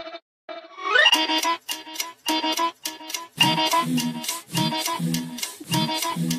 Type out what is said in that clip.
(no speech)